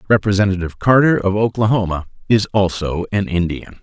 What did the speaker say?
Representative Carter of Oklahoma is also an Indian.